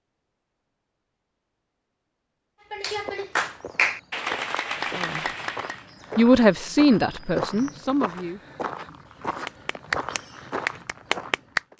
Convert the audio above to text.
You would have seen that person, some of you.